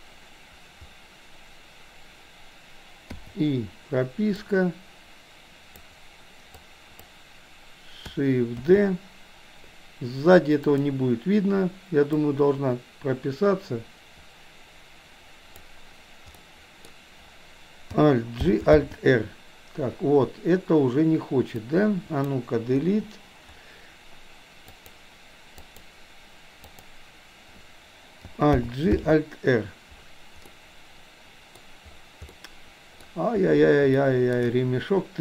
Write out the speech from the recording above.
И прописка. Shift-D. Сзади этого не будет видно. Я думаю, должна прописаться. Alt-G, Alt-R. Так, вот, это уже не хочет, да? А ну-ка, Delete. Alt-G, Alt-R. Ай-яй-яй-яй-яй, ремешок.